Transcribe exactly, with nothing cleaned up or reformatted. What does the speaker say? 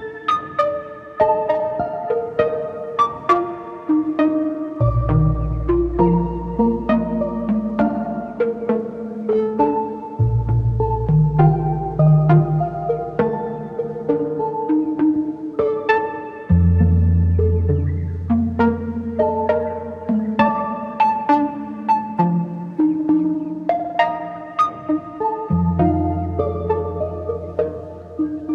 (no speech)